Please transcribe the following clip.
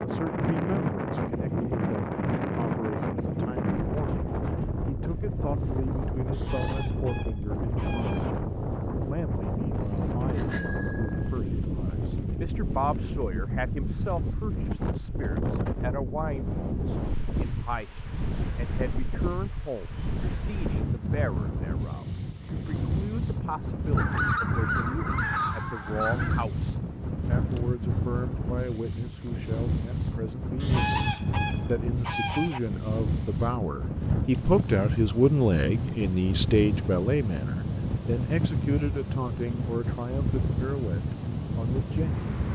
Certainly methods connecting the future operations to timely warning. He took it thoughtfully between his thumb and forefinger in time. Lamley, meanwhile, eyed him with furtive eyes. Mr. Bob Sawyer had himself purchased the spirits at a wine vaults in High Street, and had returned home, preceding the bearer thereof, to preclude the possibility of their delivery at the wrong house. Afterwards affirmed by a witness who shall yet presently witness, that in the seclusion of the Bower he poked out his wooden leg in the stage ballet manner, then executed a taunting or a triumphant pirouette on the genuine